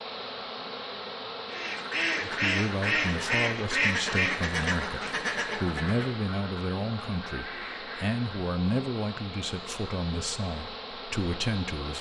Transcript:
He live out in the far western state of America, who've never been out of their own country, and who are never likely to set foot on this side, to attend to us